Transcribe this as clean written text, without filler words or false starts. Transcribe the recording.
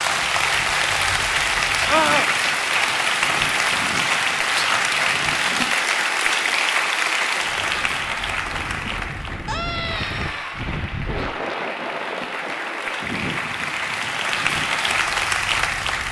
(no speech)